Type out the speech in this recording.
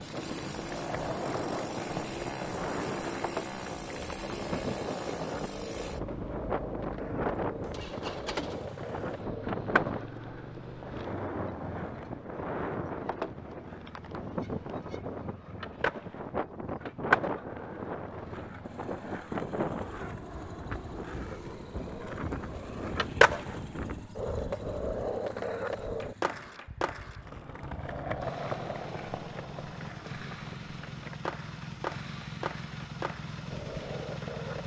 (no speech)